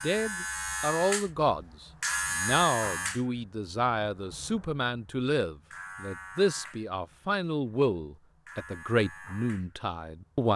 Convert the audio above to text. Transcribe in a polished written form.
Dead are all the gods. Now do we desire the Superman to live. Let this be our final will at the great noontide.